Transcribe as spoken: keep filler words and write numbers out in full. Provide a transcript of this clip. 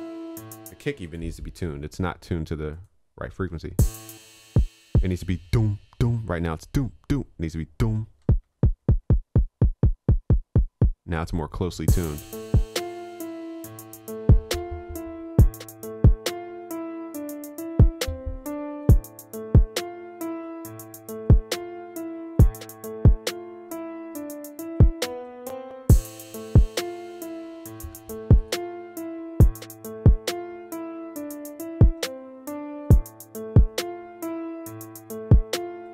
The kick even needs to be tuned. It's not tuned to the right frequency. It needs to be doom, doom. Right now it's doom, doom. It needs to be doom. Now it's more closely tuned.